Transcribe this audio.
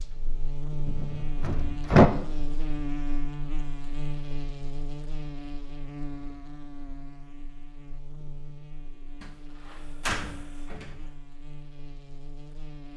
(no speech)